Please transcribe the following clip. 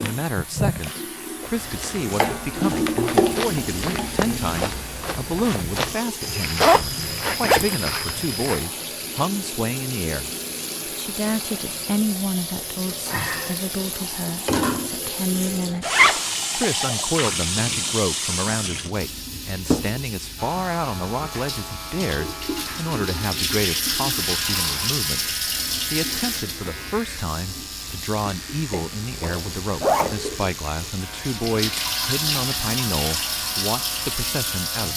In a matter of seconds, Chris could see what it was becoming, and before he could wink 10 times, a balloon with a basket hanging down, quite big enough for 2 boys, hung swaying in the air. She doubted if any one of that old set ever thought of her except Henry Lennox. Chris uncoiled the magic rope from around his waist, and standing as far out on the rock ledge as he dared, in order to have the greatest possible freedom of movement, he attempted for the first time to draw an eagle in the air with the rope. The spyglass and the 2 boys, hidden on the tiny knoll, watched the procession out of